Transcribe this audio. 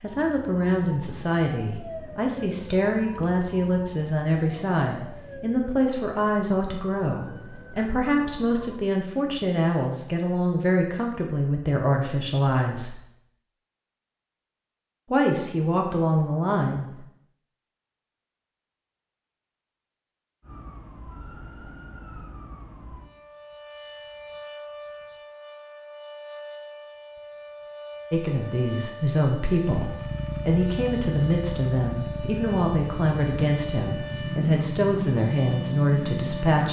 As I look around in society, I see starry, glassy ellipses on every side, in the place where eyes ought to grow, and perhaps most of the unfortunate owls get along very comfortably with their artificial eyes. Twice he walked along the line. Taken of these, his own people, and he came into the midst of them, even while they clamored against him, and had stones in their hands in order to dispatch